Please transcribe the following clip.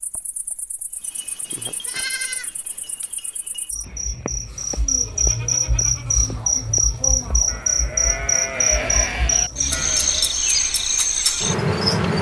(no speech)